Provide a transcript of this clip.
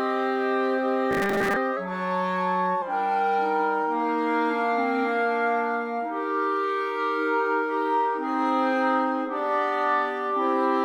(no speech)